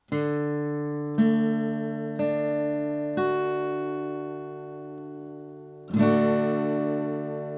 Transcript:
(no speech)